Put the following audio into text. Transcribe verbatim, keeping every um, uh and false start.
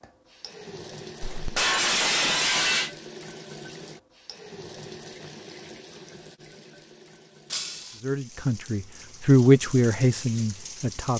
Deserted country through which we are hastening atop